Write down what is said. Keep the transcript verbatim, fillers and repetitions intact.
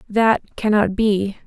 That cannot be.